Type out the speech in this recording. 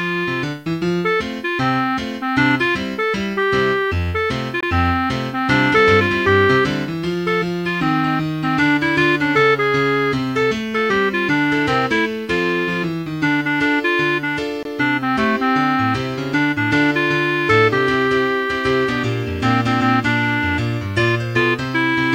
(no speech)